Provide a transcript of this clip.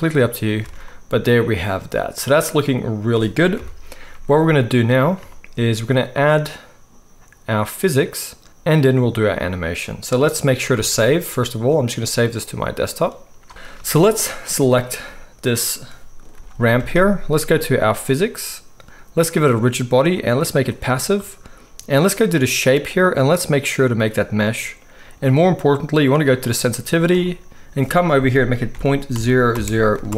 completely up to you. But there we have that. So that's looking really good. What we're gonna do now is we're gonna add our physics and then we'll do our animation. So let's make sure to save. First of all, I'm just gonna save this to my desktop. So let's select this ramp here. Let's go to our physics. Let's give it a rigid body and let's make it passive. And let's go to the shape here and let's make sure to make that mesh. And more importantly, you want to go to the sensitivity and come over here and make it 0.001.